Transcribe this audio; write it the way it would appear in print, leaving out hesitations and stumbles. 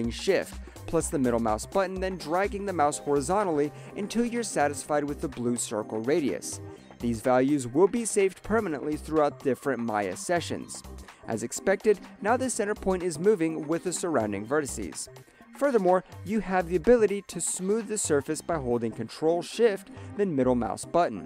Shift, plus the middle mouse button, then dragging the mouse horizontally until you're satisfied with the blue circle radius. These values will be saved permanently throughout different Maya sessions. As expected, now the center point is moving with the surrounding vertices. Furthermore, you have the ability to smooth the surface by holding Ctrl-Shift, then middle mouse button.